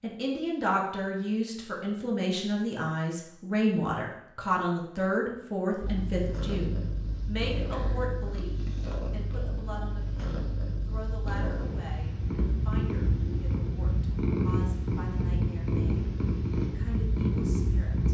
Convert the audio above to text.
An Indian doctor used for inflammation of the eyes rainwater, caught on the 3rd, 4th, and 5th of June. Make a wart bleed and put the blood on a pin. Throw the latter away, and the finder will get the wart, caused by the nightmare name, a kind of evil spirit.